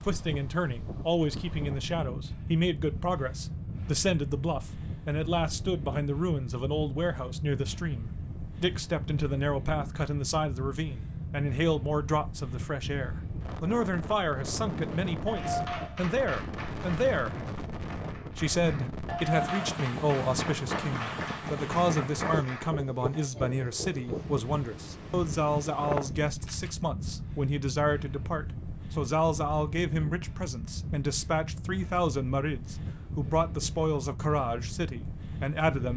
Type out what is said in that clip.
Twisting and turning, always keeping in the shadows, he made good progress, descended the bluff, and at last stood behind the ruins of an old warehouse near the stream. Dick stepped into the narrow path cut in the side of the ravine and inhaled more draughts of the fresh air. "The Northern fire has sunk at many points, and there, she said, "It hath reached me, O auspicious king, that the cause of this army coming upon Isbanir city was wondrous." Zalzaal's guest 6 months when he desired to depart, so Zalzaal gave him rich presents and dispatched 3,000 Marids, who brought the spoils of Karaj city and added them